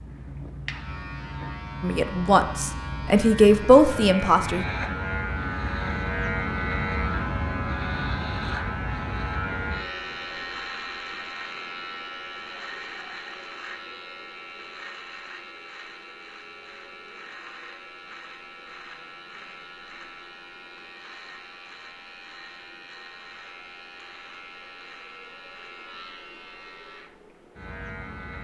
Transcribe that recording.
me at once, and he gave both the impostors